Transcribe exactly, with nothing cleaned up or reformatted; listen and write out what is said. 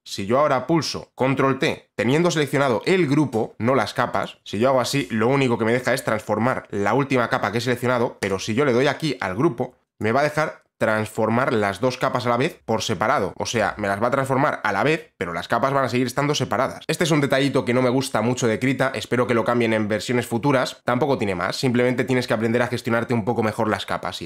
Si yo ahora pulso control T, teniendo seleccionado el grupo, no las capas, si yo hago así, lo único que me deja es transformar la última capa que he seleccionado, pero si yo le doy aquí al grupo, me va a dejar transformar las dos capas a la vez por separado. O sea, me las va a transformar a la vez, pero las capas van a seguir estando separadas. Este es un detallito que no me gusta mucho de Krita, espero que lo cambien en versiones futuras. Tampoco tiene más, simplemente tienes que aprender a gestionarte un poco mejor las capas.